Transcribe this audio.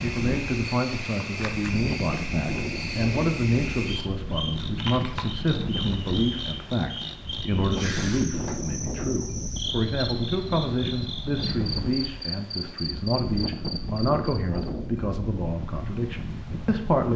information to the point of sight of what we mean by fact, and what is the nature of the correspondence which must subsist between belief and fact in order that belief may be true. For example, the two propositions, this tree is a beech and this tree is not a beech, are not coherent because of the law of contradiction. This partly